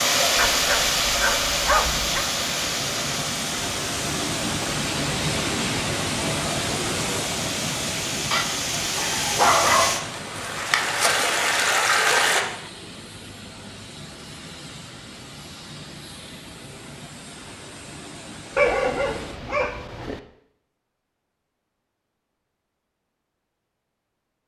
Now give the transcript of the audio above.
(no speech)